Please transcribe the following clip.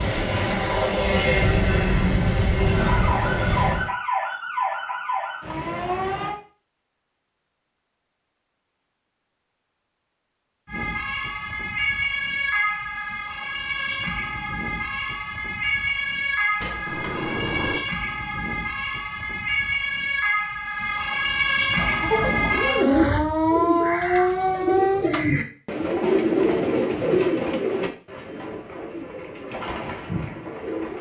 (no speech)